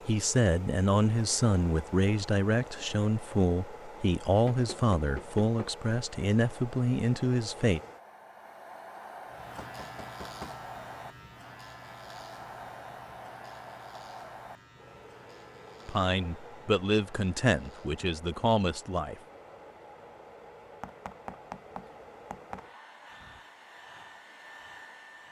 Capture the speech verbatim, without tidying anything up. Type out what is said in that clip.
He said, and on his son with rays direct shone full, he all his Father full expressed ineffably into his fate. Pine, but live content, which is the calmest life.